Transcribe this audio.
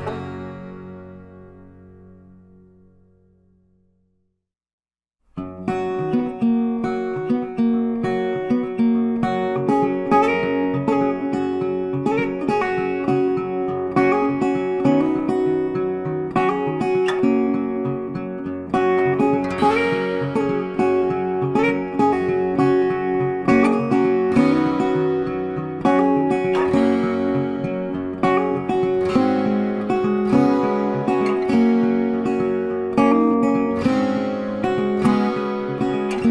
(no speech)